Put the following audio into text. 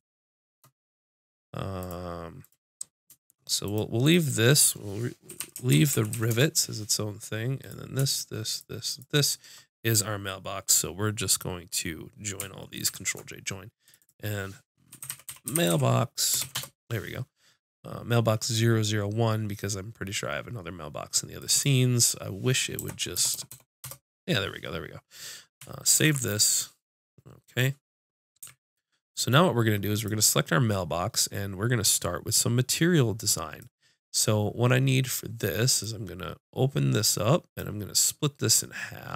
So we'll leave this. We'll leave the rivets as its own thing, and then this is our mailbox. So we're just going to join all these. Control-J join, and mailbox. There we go. Mailbox 001, because I'm pretty sure I have another mailbox in the other scenes. I wish it would just. Yeah, there we go. There we go. Save this. Okay. So now what we're going to do is we're going to select our mailbox, and we're going to start with some material design. So what I need for this is I'm going to open this up, and I'm going to split this in half.